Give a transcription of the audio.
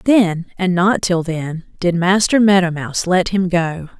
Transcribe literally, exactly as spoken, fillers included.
Then, and not till then, did Master Meadow Mouse let him go.